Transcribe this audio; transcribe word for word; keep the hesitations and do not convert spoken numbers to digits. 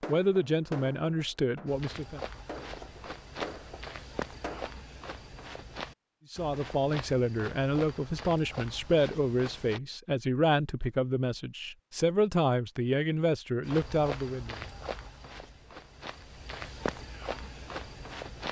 whether the gentleman understood what Mister Fenton He saw the falling cylinder, and a look of astonishment spread over his face as he ran to pick up the message. Several times the young investor looked out of the window.